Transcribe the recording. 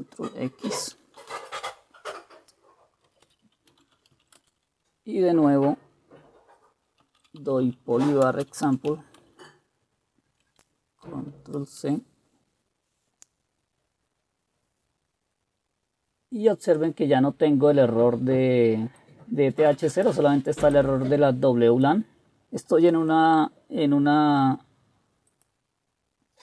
otro X. Y de nuevo doy Polybar Example, Control C. Y observen que ya no tengo el error de ETH0, solamente está el error de la WLAN. Estoy en una